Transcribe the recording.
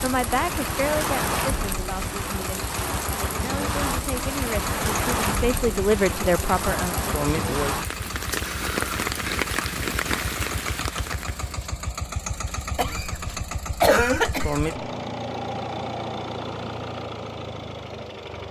So my back has barely gotten stiffened about this meeting. No one's going to take any risks until it's safely delivered to their proper owners. Well, meet the work.